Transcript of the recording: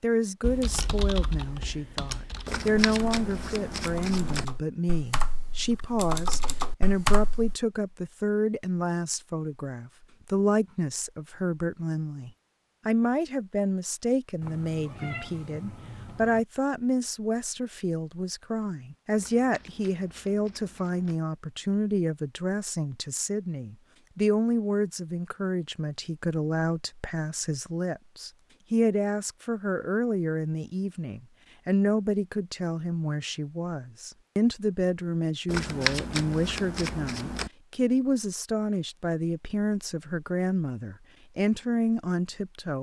They're as good as spoiled now, she thought. They're no longer fit for anyone but me. She paused and abruptly took up the third and last photograph, the likeness of Herbert Linley. I might have been mistaken, the maid repeated, but I thought Miss Westerfield was crying. As yet he had failed to find the opportunity of addressing to Sidney the only words of encouragement he could allow to pass his lips. He had asked for her earlier in the evening, and nobody could tell him where she was. Into the bedroom as usual and wish her good night, Kitty was astonished by the appearance of her grandmother, entering on tiptoe